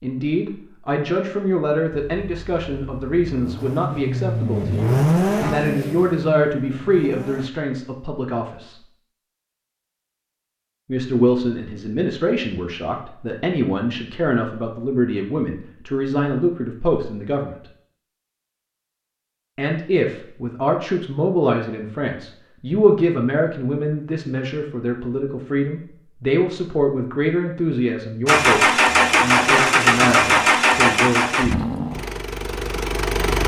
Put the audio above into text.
Indeed, I judge from your letter that any discussion of the reasons would not be acceptable to you, and that it is your desire to be free of the restraints of public office. Mr. Wilson and his administration were shocked that anyone should care enough about the liberty of women to resign a lucrative post in the government. And if, with our troops mobilizing in France, you will give American women this measure for their political freedom, they will support with greater enthusiasm your vote in the case of America for world peace.